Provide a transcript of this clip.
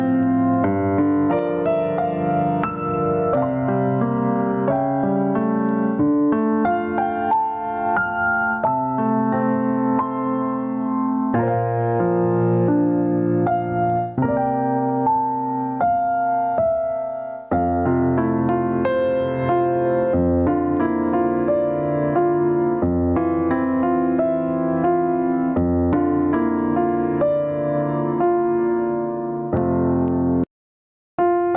(no speech)